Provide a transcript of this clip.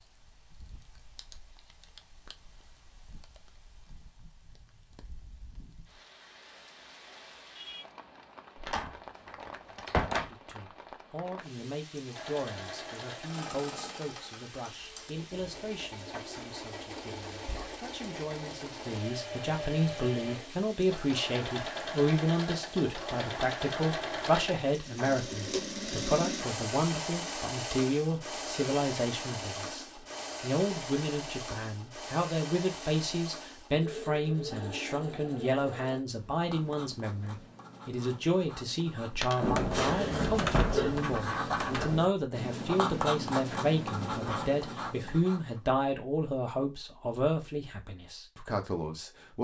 Or in the making of drawings with a few bold strokes of the brush in illustrations of some subject given. Such enjoyments as these the Japanese believe cannot be appreciated or even understood by the practical, rush-ahead American, the product of the wonderful but material civilization of the West. The old women of Japan, how their withered faces, bent frames, and shrunken yellow hands abide in one's memory! It is a joy to see her childlike pride and confidence in them all, and to know that they have filled the place left vacant by the dead with whom had died all her hopes of earthly happiness. Catalogs